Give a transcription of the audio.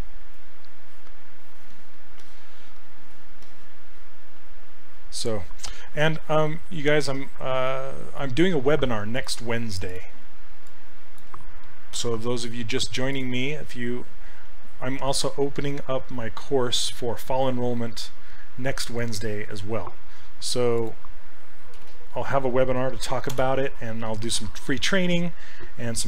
So, and you guys, I'm doing a webinar next Wednesday. So those of you just joining me, I'm also opening up my course for fall enrollment next Wednesday as well. So I'll have a webinar to talk about it, and I'll do some free training and some